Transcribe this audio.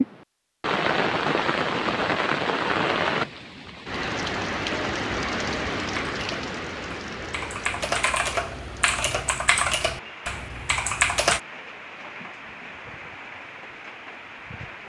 (no speech)